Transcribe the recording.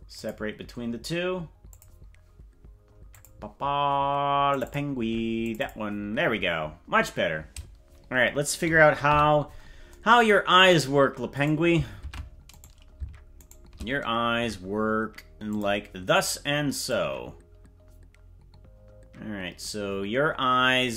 Separate between the two. Le Penguin. That one. There we go. Much better. Alright, let's figure out how your eyes work, Le Penguin. Your eyes work like thus and so. Alright, so your eyes